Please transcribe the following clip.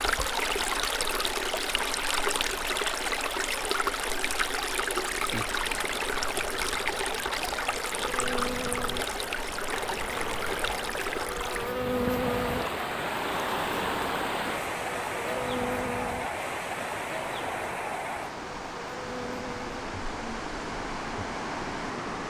(no speech)